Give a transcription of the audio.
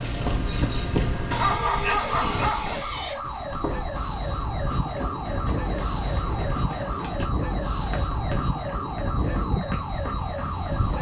(no speech)